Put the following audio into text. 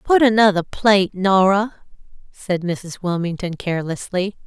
"Put another plate, Nora," said Mrs. Wilmington carelessly.